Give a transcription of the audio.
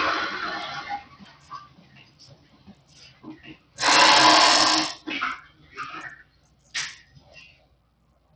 (no speech)